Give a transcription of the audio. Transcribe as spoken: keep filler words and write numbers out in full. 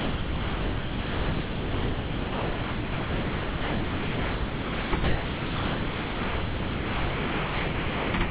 (no speech)